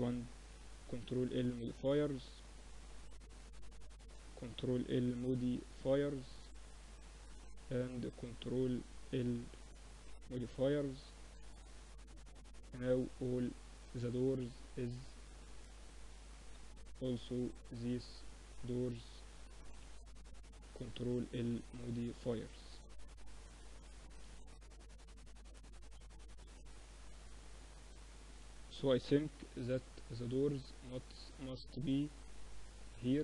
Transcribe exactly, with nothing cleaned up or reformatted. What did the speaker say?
واحد كنترول ال موديفايرز، كنترول ال موديفايرز and control ال modifiers. Now all the doors is also these doors control ال modifiers. So I think that the doors must must be here